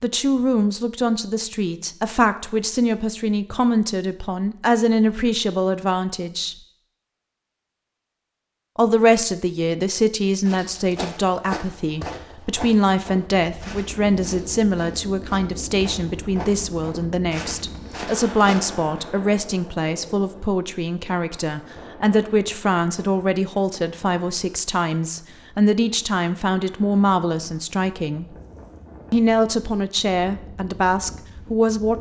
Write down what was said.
The 2 rooms looked onto the street, a fact which Signor Pastrini commented upon as an inappreciable advantage. All the rest of the year the city is in that state of dull apathy, between life and death, which renders it similar to a kind of station between this world and the next, a sublime spot, a resting place full of poetry and character, and at which France had already halted 5 or 6 times, and that each time found it more marvellous and striking. He knelt upon a chair, and Basque, who was watching